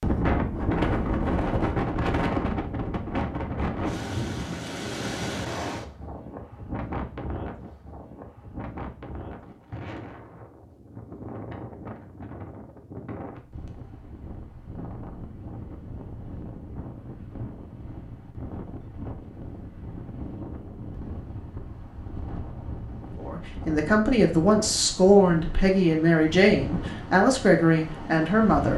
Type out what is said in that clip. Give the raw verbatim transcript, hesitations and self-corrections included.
In the company of the once scorned Peggy and Mary Jane, Alice Gregory and her mother